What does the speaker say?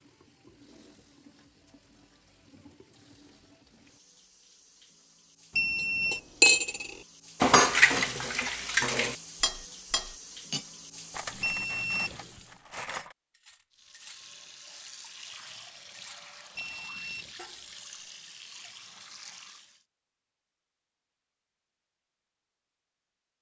(no speech)